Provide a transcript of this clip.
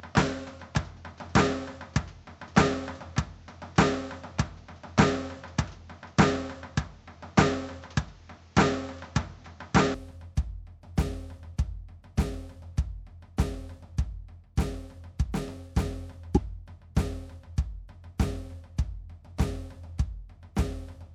(no speech)